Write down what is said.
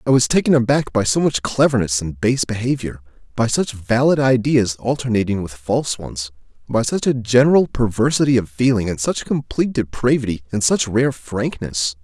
I was taken aback by so much cleverness and base behavior, by such valid ideas alternating with false ones, by such a general perversity of feeling and such complete depravity and such rare frankness.